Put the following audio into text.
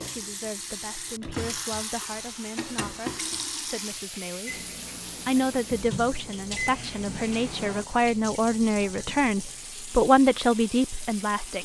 She deserves the best and purest love the heart of man can offer, said Mrs. Maylie. I know that the devotion and affection of her nature required no ordinary return, but one that shall be deep and lasting.